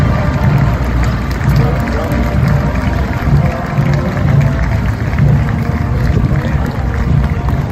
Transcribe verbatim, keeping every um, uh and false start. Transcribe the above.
(no speech)